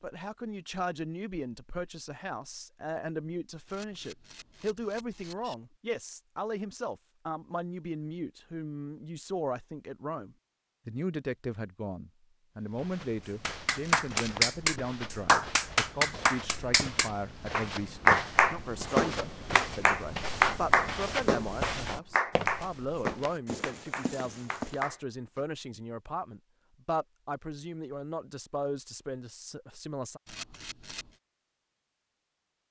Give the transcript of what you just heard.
But how can you charge a Nubian to purchase a house and a mute to furnish it? He'll do everything wrong. Yes, Ali himself, my Nubian mute, whom you saw, I think, at Rome. The new detective had gone, and a moment later, Jameson went rapidly down the drive, the cops reached striking fire at every step. Not for a stranger, said the Grey, but for a friend of mine, perhaps. Parbleu, at Rome you spent 50,000 piastres in furnishings in your apartment, but I presume that you are not disposed to spend a similar sum.